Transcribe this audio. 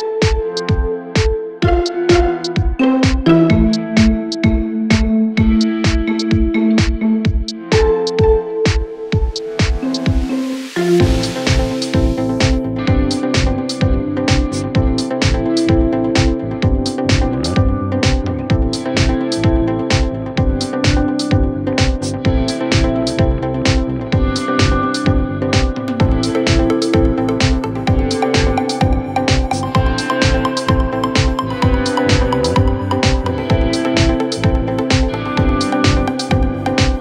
(no speech)